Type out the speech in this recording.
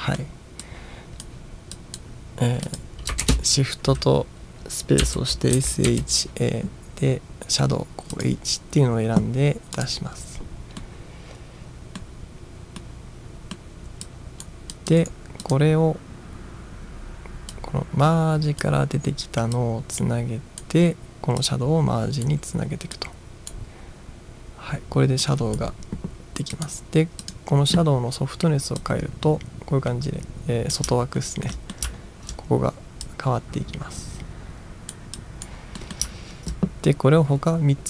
はい。シフトとスペースをして SH、で、シャドウ、ここ H っていうのを選んで出します。で、これを、このマージから出てきたのをつなげて、このシャドウをマージにつなげていくと。はい、これでシャドウができます。で、このシャドウのソフトネスを変えると、こういう感じで、外枠ですね。ここが変わっていきます。で、これを他3